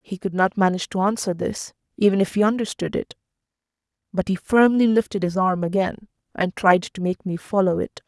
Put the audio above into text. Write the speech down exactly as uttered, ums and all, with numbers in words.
He could not manage to answer this, even if he understood it. But he firmly lifted his arm again and tried to make me follow it.